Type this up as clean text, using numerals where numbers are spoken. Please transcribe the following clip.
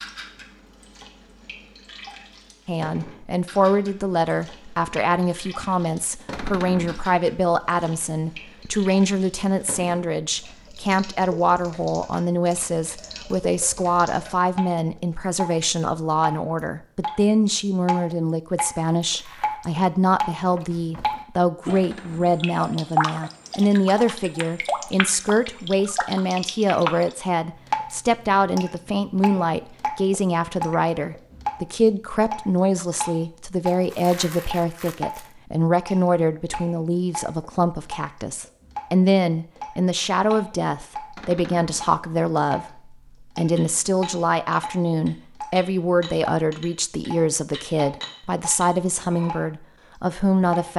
and forwarded the letter after adding a few comments per Ranger Private Bill Adamson to Ranger Lieutenant Sandridge, camped at a waterhole on the Nueces with a squad of 5 men in preservation of law and order. But then, she murmured in liquid Spanish, I had not beheld thee, thou great red mountain of a man. And then the other figure, in skirt, waist, and mantilla over its head, stepped out into the faint moonlight, gazing after the rider. The kid crept noiselessly to the very edge of the pear thicket and reconnoitered between the leaves of a clump of cactus. And then, in the shadow of death, they began to talk of their love. And in the still July afternoon, every word they uttered reached the ears of the kid by the side of his hummingbird, of whom not a